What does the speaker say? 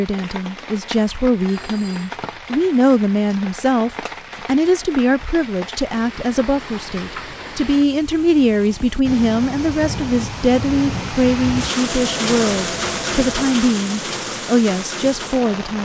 Danton is just where we come in. We know the man himself, and it is to be our privilege to act as a buffer state, to be intermediaries between him and the rest of his deadly, craving, sheepish world, for the time being. Oh yes, just for the time